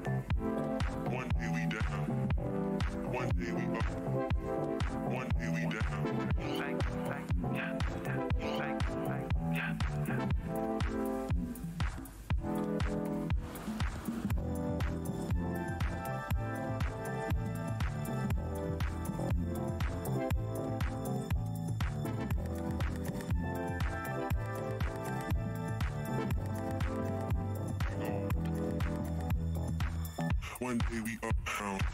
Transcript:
One day we down, one day we up, one day we down. One day we up, down.